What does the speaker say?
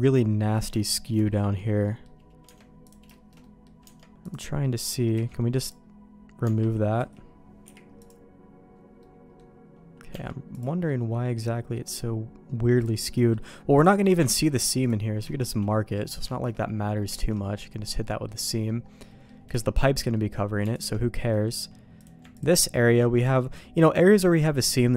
really nasty skew down here. I'm trying to see, can we just remove that? Okay, I'm wondering why exactly it's so weirdly skewed. Well, we're not going to even see the seam in here, so we can just mark it. So it's not like that matters too much. You can just hit that with the seam because the pipe's going to be covering it, so who cares? This area, we have, you know, areas where we have a seam